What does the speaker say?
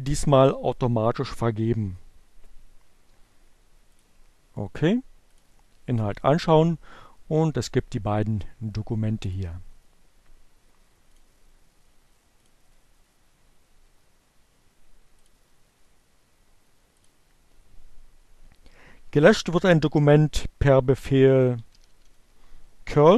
diesmal automatisch vergeben. Okay, Inhalt anschauen und es gibt die beiden Dokumente hier. Gelöscht wird ein Dokument per Befehl curl.